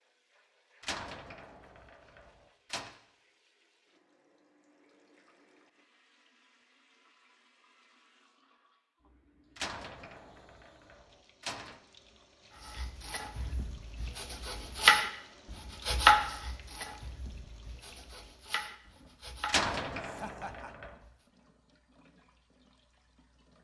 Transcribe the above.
(no speech)